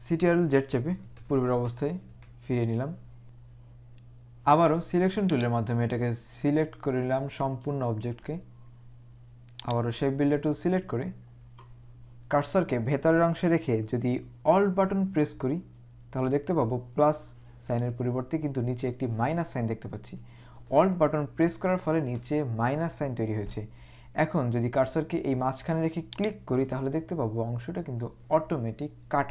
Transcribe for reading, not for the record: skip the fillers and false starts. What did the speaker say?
CTRL-Z চেপে পূর্বের অবস্থায় ফিরিয়ে নিলাম। আবারও সিলেকশন টুলের মাধ্যমে এটাকে সিলেক্ট করে নিলাম সম্পূর্ণ অবজেক্টকে। আবারও শেপ বিল্ডার টুল সিলেক্ট করে কার্সরকে ভেতরের অংশে রেখে যদি অল্ট বাটন প্রেস করি তাহলে দেখতে পাবো প্লাস সাইনের পরিবর্তে কিন্তু নিচে একটি মাইনাস সাইন দেখতে পাচ্ছি। অল্ট বাটন প্রেস করার ফলে নিচে মাইনাস সাইন তৈরি হয়েছে। এখন যদি কার্সরকে এই মাঝখানে রেখে ক্লিক করি তাহলে দেখতে পাবো অংশটা কিন্তু অটোমেটিক কাট